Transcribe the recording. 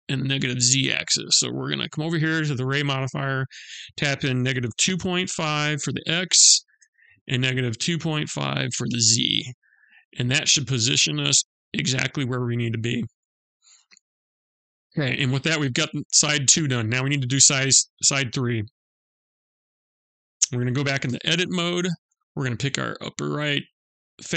and the negative z-axis. So we're going to come over here to the ray modifier, tap in negative 2.5 for the x and negative 2.5 for the z. And that should position us exactly where we need to be. Okay, and with that, we've got side 2 done. Now we need to do side 3. We're going to go back into edit mode. We're going to pick our upper right